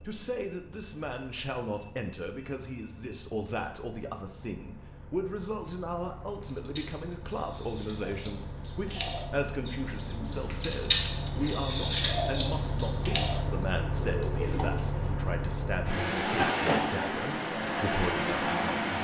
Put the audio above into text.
To say that this man shall not enter because he is this or that or the other thing would result in our ultimately becoming a class organization, which, as Confucius himself says, we are not and must not be. The man said to the assassin who tried to stab him in the face with a dagger, retorted Dr. Johnson.